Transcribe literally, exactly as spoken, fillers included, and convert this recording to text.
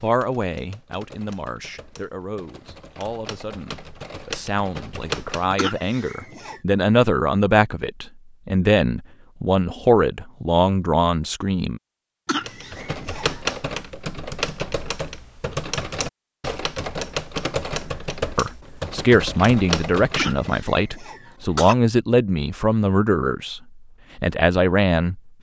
Far away, out in the marsh, there arose, all of a sudden, a sound like the cry of anger, then another on the back of it, and then one horrid, long-drawn scream. Scarce minding the direction of my flight, so long as it led me from the murderers. And as I ran,